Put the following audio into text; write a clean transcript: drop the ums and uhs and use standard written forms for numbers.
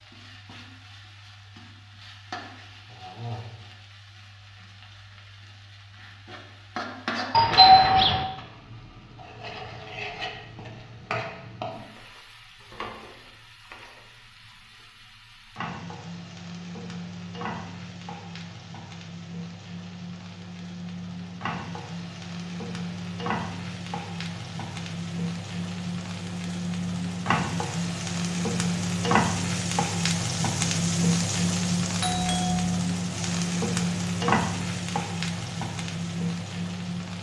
(no speech)